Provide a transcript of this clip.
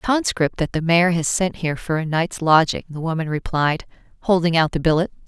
"Conscript that the mayor has sent here for a night's lodging," the woman replied, holding out the billet.